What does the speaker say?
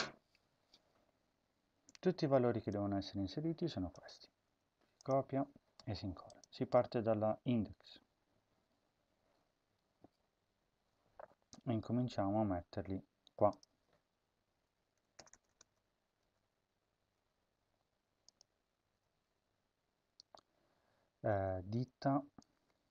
Tutti i valori che devono essere inseriti sono questi. Copia e si incolla. Si parte dalla index e incominciamo a metterli qua. Ditta